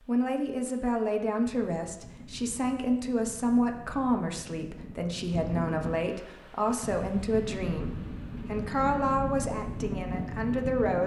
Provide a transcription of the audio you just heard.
When Lady Isabel lay down to rest, she sank into a somewhat calmer sleep than she had known of late, also into a dream. And Carlyle was acting in it under the rose